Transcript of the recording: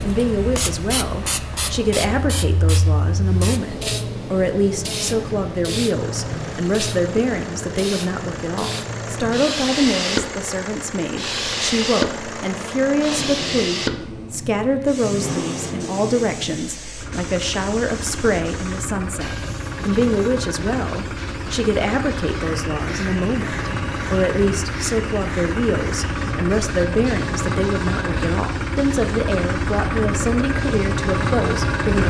And being a whip as well, she could abrogate those laws in a moment, or at least so clog their wheels and rust their bearings that they would not work at all. Startled by the noise the servant's made, she woke, and furious with glee, scattered the rose leaves in all directions like a shower of spray in the sunset. And being a witch as well, she could abrogate those laws in a moment, or at least so clog their wheels and rust their bearings that they would not work at all. The winds of the air brought her ascending career to a close, bringing